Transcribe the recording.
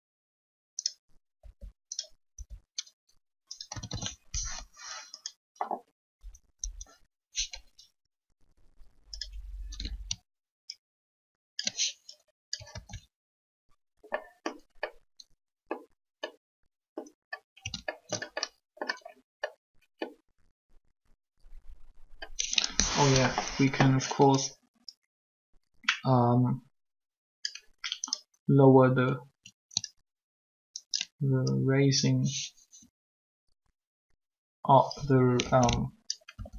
Oh yeah, we can of course lower the raising of the